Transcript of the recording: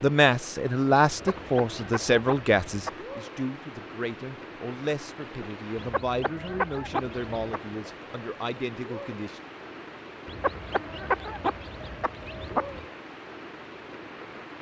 The mass and elastic force of the several gases is due to the greater or less rapidity of the vibratory motion of their molecules under identical conditions.